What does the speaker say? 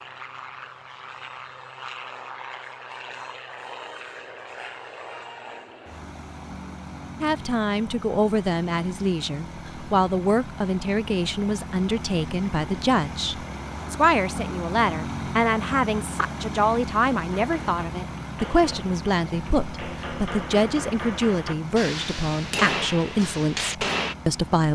Have time to go over them at his leisure, while the work of interrogation was undertaken by the judge. Squire sent you a letter, and I'm having such a jolly time I never thought of it. The question was blandly put, but the judge's incredulity verged upon actual insolence. Justifiable.